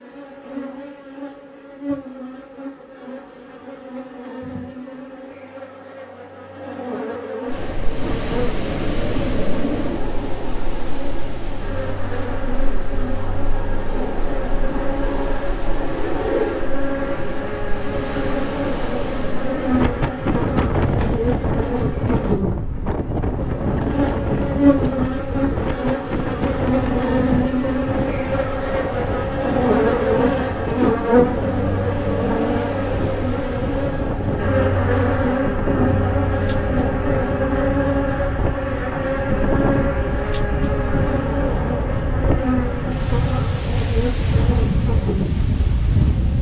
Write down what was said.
(no speech)